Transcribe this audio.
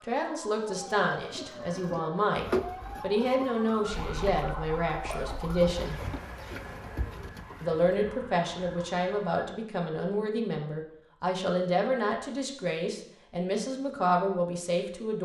Travis looked astonished, as he well might, but he had no notion as yet of my rapturous condition. The learned profession of which I am about to become an unworthy member, I shall endeavor not to disgrace, and Mrs. Micawber will be safe to adore.